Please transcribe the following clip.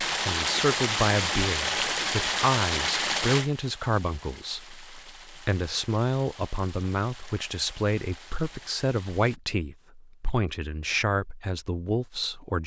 and encircled by a beard, with eyes brilliant as carbuncles, and a smile upon the mouth which displayed a perfect set of white teeth, pointed and sharp as the wolf's or